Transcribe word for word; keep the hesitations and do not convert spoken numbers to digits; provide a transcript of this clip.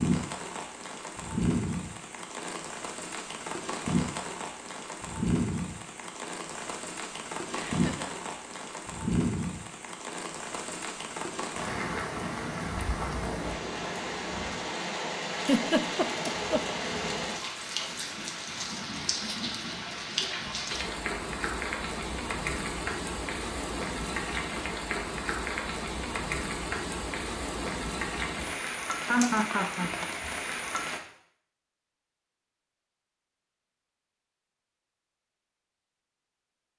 Ha ha ha ha.